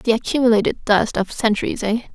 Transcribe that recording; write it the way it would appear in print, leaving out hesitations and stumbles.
The accumulated dust of centuries, eh?